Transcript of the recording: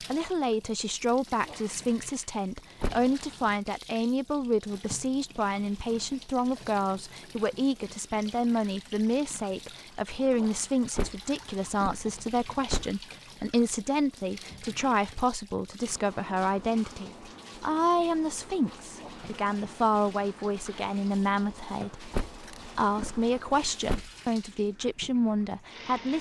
A little later she strolled back to the Sphinx's tent, only to find that amiable Riddle besieged by an impatient throng of girls who were eager to spend their money for the mere sake of hearing the Sphinx's ridiculous answers to their question, and incidentally to try if possible to discover her identity. "I am the Sphinx," began the faraway voice again in a mammoth head. "Ask me a question." The Egyptian wonder had